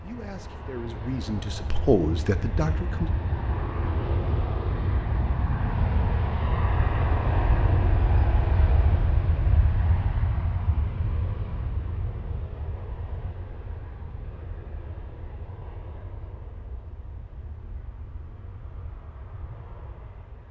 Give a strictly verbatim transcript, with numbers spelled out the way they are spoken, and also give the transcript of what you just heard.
You ask if there is reason to suppose that the doctor comes...